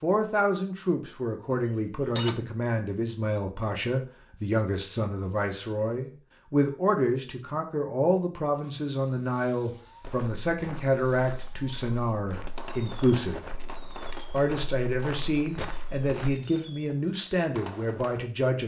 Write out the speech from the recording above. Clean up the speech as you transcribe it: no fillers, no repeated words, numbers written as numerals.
4,000 troops were accordingly put under the command of Ismail Pasha, the youngest son of the viceroy, with orders to conquer all the provinces on the Nile from the Second Cataract to Sennar inclusive. Artist I had ever seen, and that he had given me a new standard whereby to judge